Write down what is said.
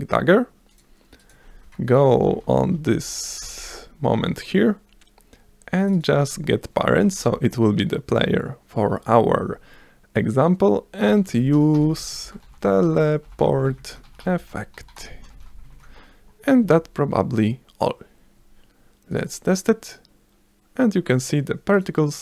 dagger, go on this moment here and just get parents, so it will be the player for our example, and use teleport effect. And that's probably all. Let's test it. And you can see the particles